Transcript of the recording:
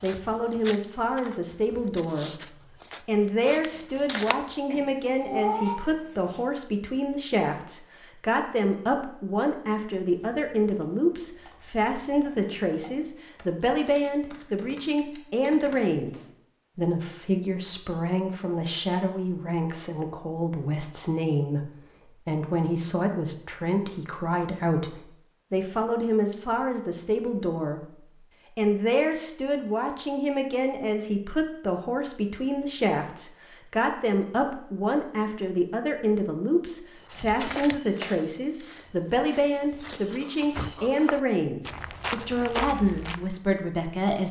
They followed him as far as the stable door, and there stood watching him again as he put the horse between the shafts, got them up one after the other into the loops, fastened the traces, the belly band, the breeching, and the reins. Then a figure sprang from the shadowy ranks and called West's name, and when he saw it was Trent, he cried out. They followed him as far as the stable door, and there stood watching him again as he put the horse between the shafts, got them up one after the other into the loops, fastened the traces, the belly band, the breeching, and the reins. Mr. Aladdin, whispered Rebecca as